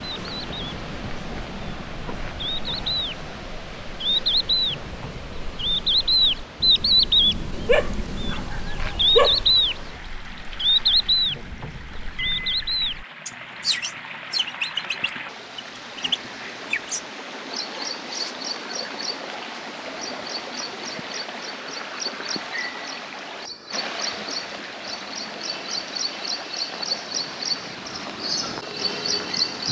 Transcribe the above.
(no speech)